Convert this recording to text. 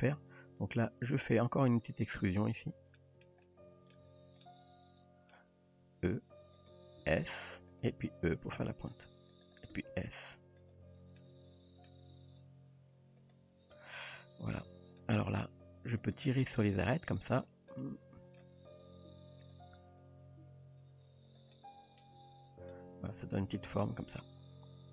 Super. Donc là, je fais encore une petite extrusion ici. E, S, et puis E pour faire la pointe. Et puis S. Voilà. Alors là, je peux tirer sur les arêtes comme ça. Voilà, ça donne une petite forme comme ça.